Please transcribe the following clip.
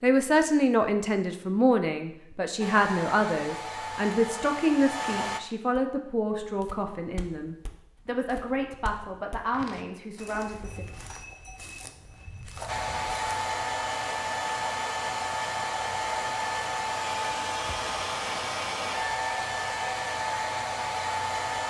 They were certainly not intended for mourning, but she had no others, and with stockingless feet she followed the poor straw coffin in them. There was a great battle, but the Almains who surrounded the city